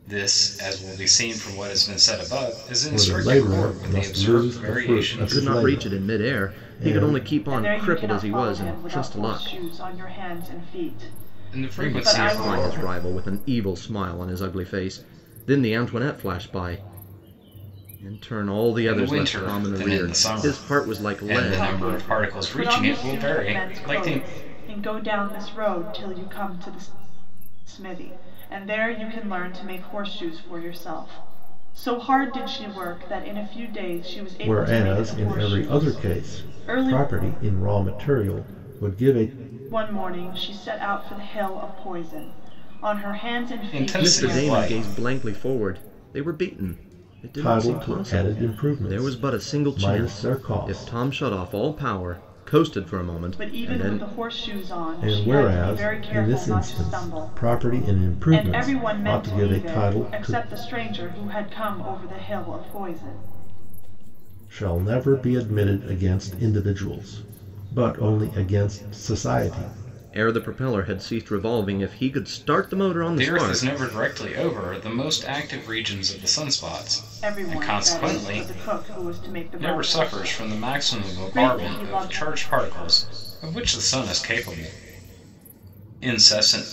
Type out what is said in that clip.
This, as will be seen from what has been said above, is in strict accord with the observed variations. He could not reach it in midair. He could only keep on crippled as he was and trust to luck. And the frequency of his rival with an evil smile on his ugly face. Then the Antoinette flashed by. In turn, all the others left calm in the rear. His heart was like lead. And the number of particles reaching it will vary. And go down this road till you come to the smithy, and there you can learn to make horseshoes for yourself. So hard did she work that in a few days she was able to make horseshoes. Whereas in every other case, property in raw material would give a... One morning she set out for the hill of poison. On her hands and feet... Mr. Damon gazed blankly forward. They were beaten. It didn't seem possible. There was but a single chance. If Tom shut off all power, coasted for a moment, but even with the horseshoes on, and whereas, in this instance, property and improvements ought to give a title except the stranger who had come over the hill of poison. Shall never be admitted against individuals, but only against society. Ere the propeller had ceased revolving, if he could start the motor on the spark... The Earth is never directly over the most active regions of the sunspots, and consequently never suffers from the maximum bombardment of charged particles of which the sun is capable. Incessant